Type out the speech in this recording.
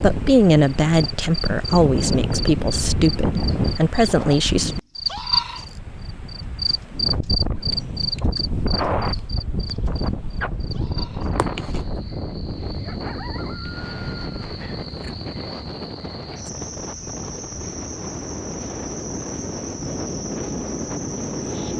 But being in a bad temper always makes people stupid, and presently she's...